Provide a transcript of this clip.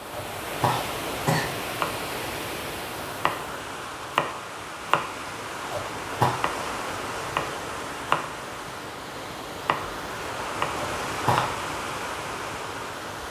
(no speech)